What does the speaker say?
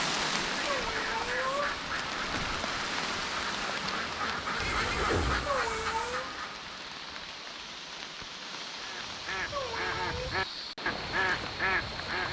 (no speech)